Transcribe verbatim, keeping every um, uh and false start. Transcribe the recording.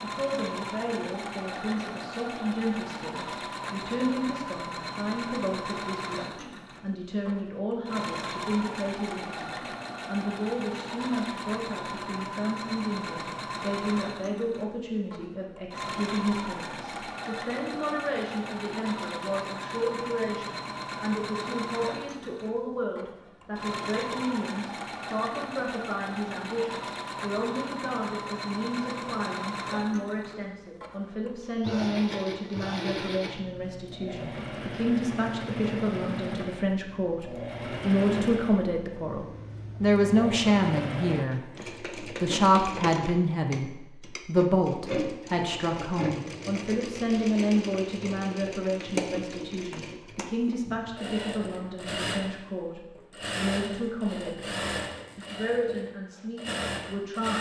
Accordingly, Beowulf, called Prince of the soft and gentle spirit, returned in his song, trying to bolster his wrath, and determined at all hazards to vindicate his innocence. And the war which soon after broke out between France and England gave him a favourable opportunity of executing his purpose. The feigned moderation of the Emperor was of short duration, and it was soon obvious to all the world that his great means, far from gratifying his ambition, were only regarded as a means of violence and more extensive. On Philip sending an envoy to demand reparation and restitution, the king dispatched the Bishop of London to the French court in order to accommodate the quarrel. There was no shamming here. The shock had been heavy. The bolt had struck home. On Philip sending an envoy to demand reparation and restitution, the king dispatched the Bishop of London to the French court in order to accommodate the quarrel. Brereton and Smeaton were tried